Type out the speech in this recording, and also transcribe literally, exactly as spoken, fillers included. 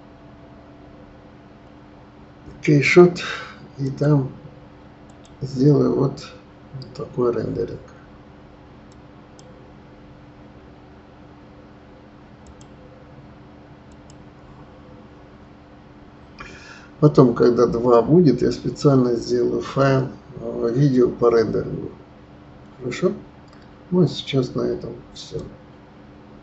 кейшот, и там сделаю вот такой рендеринг. Потом, когда два будет, я специально сделаю файл видео по рендерингу. Хорошо? Ну и сейчас на этом все.